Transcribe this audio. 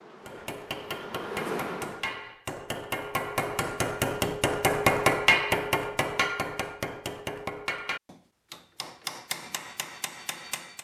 (no speech)